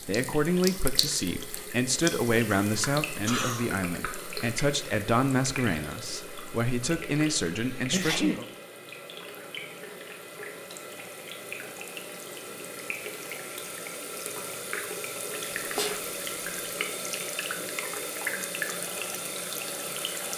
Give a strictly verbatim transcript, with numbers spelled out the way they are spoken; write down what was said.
They accordingly put to sea, and stood away round the south end of the island, and touched at Don Mascarenas, where he took in a surgeon, and stretching